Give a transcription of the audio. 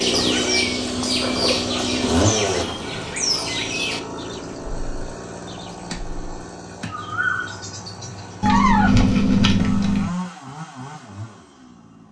(no speech)